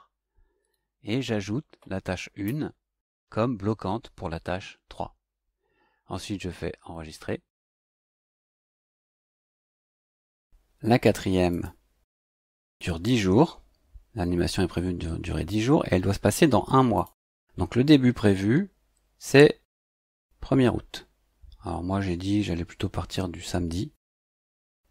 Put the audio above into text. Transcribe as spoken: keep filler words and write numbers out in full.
Et j'ajoute la tâche un comme bloquante pour la tâche trois. Ensuite, je fais enregistrer. La quatrième dure dix jours. L'animation est prévue de durer dix jours et elle doit se passer dans un mois. Donc le début prévu, c'est premier août. Alors moi j'ai dit que j'allais plutôt partir du samedi.